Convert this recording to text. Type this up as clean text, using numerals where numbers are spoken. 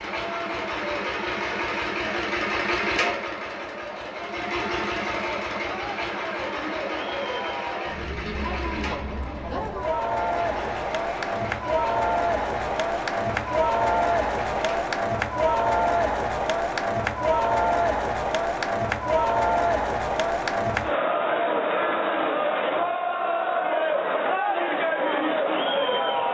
(no speech)